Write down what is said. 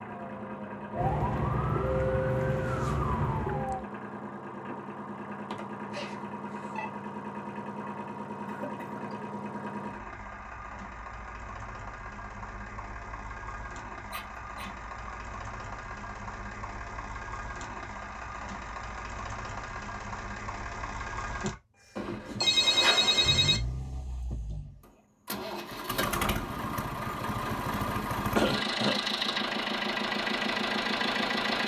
(no speech)